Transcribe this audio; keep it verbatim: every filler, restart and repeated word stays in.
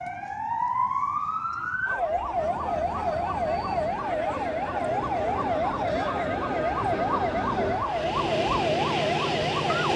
(no speech)